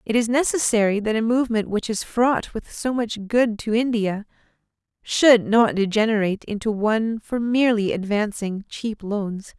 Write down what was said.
It is necessary that a movement which is fraught with so much good to India should not degenerate into one for merely advancing cheap loans.